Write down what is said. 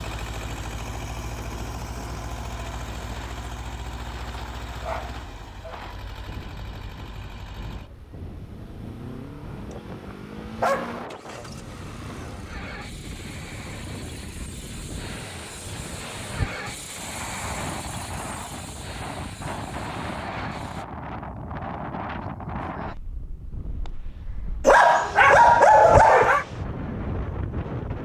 (no speech)